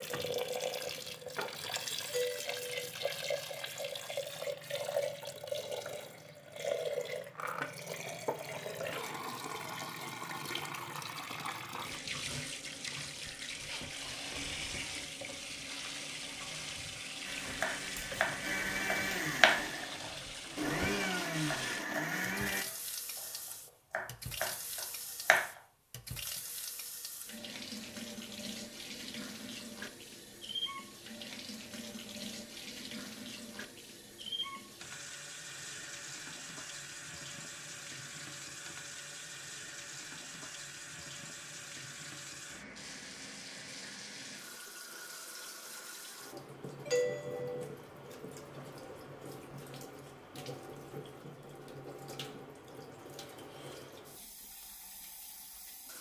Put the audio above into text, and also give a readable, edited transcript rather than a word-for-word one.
(no speech)